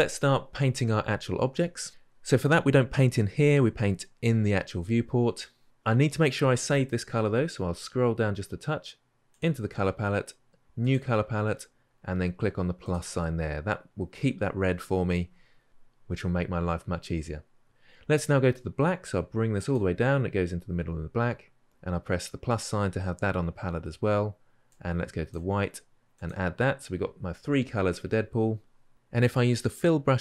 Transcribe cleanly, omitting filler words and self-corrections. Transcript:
Let's start painting our actual objects. So for that, we don't paint in here, we paint in the actual viewport. I need to make sure I save this color though, so I'll scroll down just a touch into the color palette, new color palette, and then click on the plus sign there. That will keep that red for me, which will make my life much easier. Let's now go to the black, so I'll bring this all the way down, it goes into the middle of the black, and I'll press the plus sign to have that on the palette as well. And let's go to the white and add that. So we've got my 3 colors for Deadpool. And if I use the fill brush